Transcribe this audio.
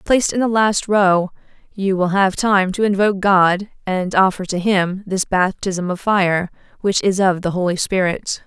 Placed in the last row, you will have time to invoke God and offer to Him this baptism of fire, which is of the Holy Spirit.